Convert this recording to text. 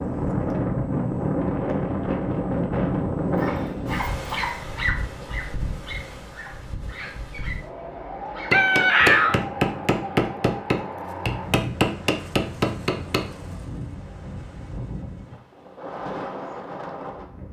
(no speech)